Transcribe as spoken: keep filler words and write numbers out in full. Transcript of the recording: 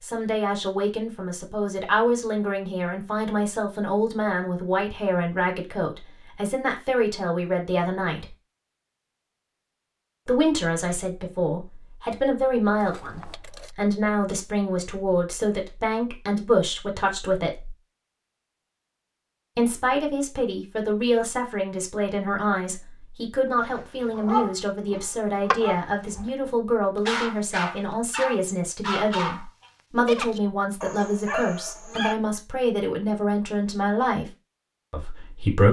Someday I shall waken from a supposed hour's lingering here and find myself an old man with white hair and ragged coat, as in that fairy tale we read the other night. The winter, as I said before, had been a very mild one, and now the spring was toward, so that bank and bush were touched with it. In spite of his pity for the real suffering displayed in her eyes, he could not help feeling amused over the absurd idea of this beautiful girl believing herself in all seriousness to be ugly. Mother told me once that love is a curse, and that I must pray that it would never enter into my life. He broke